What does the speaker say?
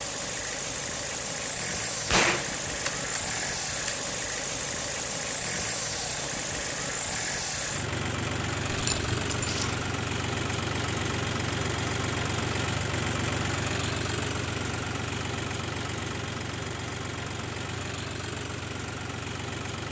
(no speech)